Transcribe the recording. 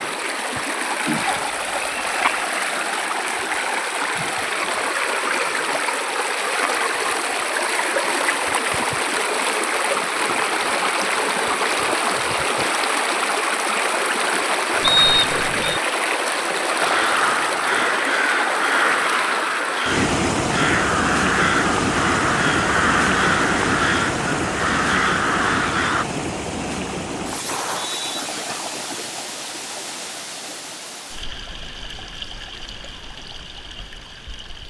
(no speech)